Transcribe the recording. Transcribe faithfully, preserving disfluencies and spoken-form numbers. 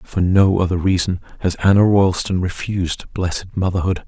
For no other reason has Anna Royalston refused blessed motherhood.